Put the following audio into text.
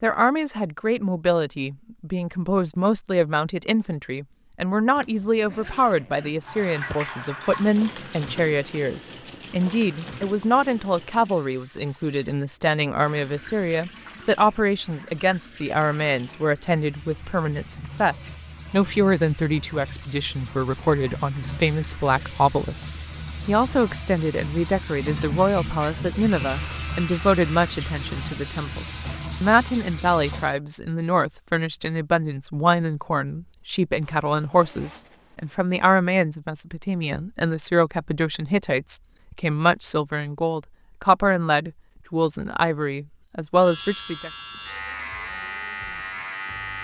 Their armies had great mobility, being composed mostly of mounted infantry, and were not easily overpowered by the Assyrian forces of footmen and charioteers. Indeed, it was not until cavalry was included in the standing army of Assyria that operations against the Aramaeans were attended with permanent success. No fewer than 32 expeditions were recorded on his famous black obelisk. He also extended and redecorated the royal palace at Nineveh and devoted much attention to the temples. Mountain and valley tribes in the north furnished in abundance wine and corn, sheep and cattle and horses, and from the Aramaeans of Mesopotamia and the Syro-Cappadocian Hittites came much silver and gold, copper and lead, jewels and ivory, as well as richly decorated